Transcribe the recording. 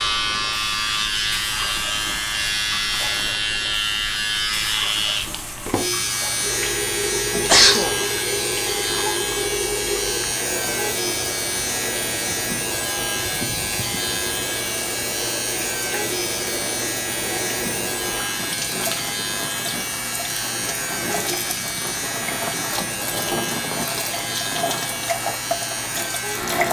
(no speech)